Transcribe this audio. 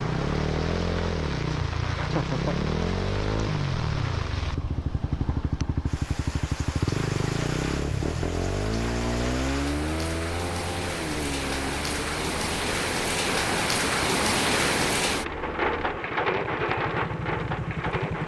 (no speech)